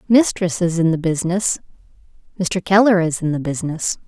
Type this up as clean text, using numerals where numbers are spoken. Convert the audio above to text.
Mistress is in the business. Mr. Keller is in the business.